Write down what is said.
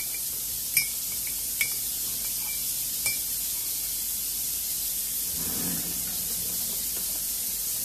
(no speech)